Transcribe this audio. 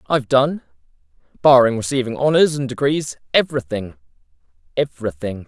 I've done, barring receiving honours and degrees, everything. Everything.